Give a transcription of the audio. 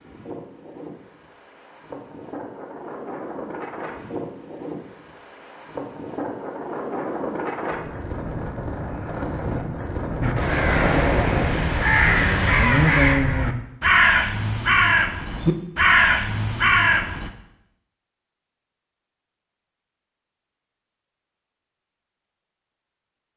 (no speech)